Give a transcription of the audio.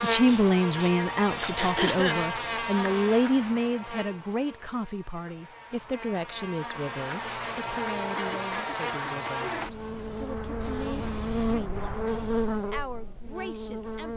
The chamberlains ran out to talk it over, and the ladies' maids had a great coffee party. If the direction is rivers, the polarity will also be rivers. Little kitchen maid, speak loudly. Our gracious Emperor